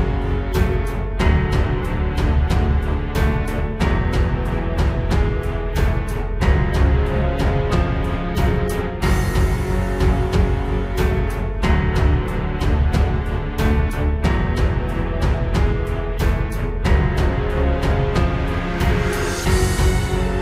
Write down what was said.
(no speech)